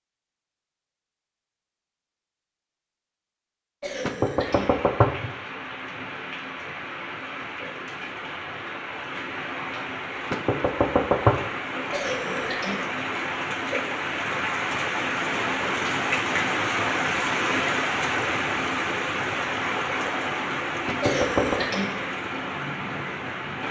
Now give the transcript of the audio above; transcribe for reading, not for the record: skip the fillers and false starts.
(no speech)